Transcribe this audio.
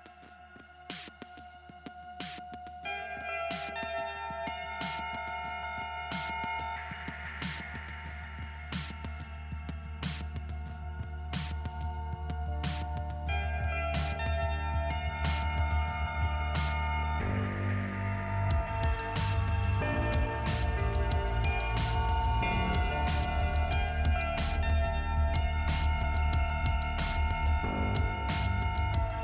(no speech)